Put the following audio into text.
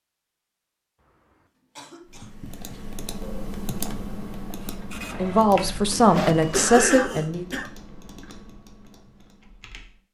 Involves for some an excessive and